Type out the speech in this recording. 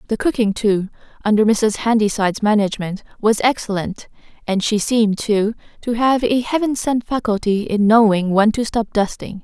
The cooking, too, under Mrs. Handyside's management, was excellent, and she seemed, too, to have a heaven-sent faculty in knowing when to stop dusting.